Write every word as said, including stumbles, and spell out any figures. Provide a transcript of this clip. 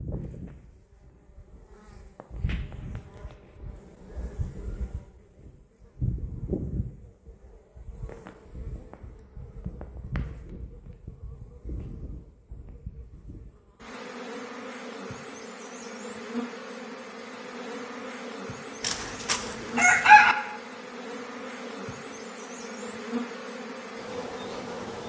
(no speech)